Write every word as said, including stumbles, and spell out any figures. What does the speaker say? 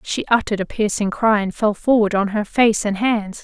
She uttered a piercing cry and fell forward on her face and hands.